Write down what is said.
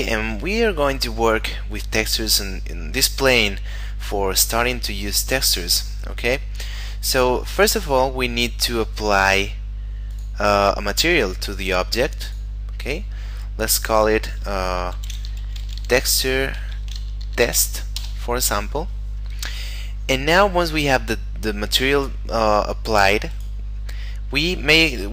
And we are going to work with textures in this plane for starting to use textures. Okay, so first of all we need to apply a material to the object. Okay, let's call it texture test for example. And now once we have the material applied, we may